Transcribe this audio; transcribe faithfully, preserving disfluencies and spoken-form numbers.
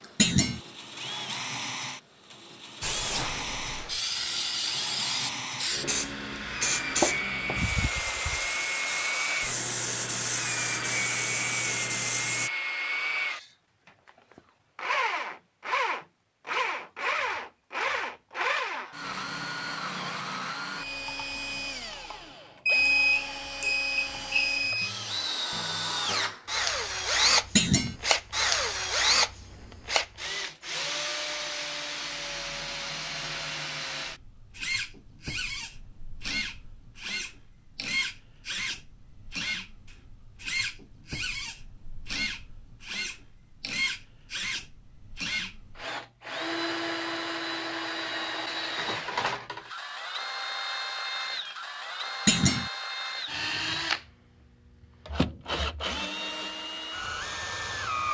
(no speech)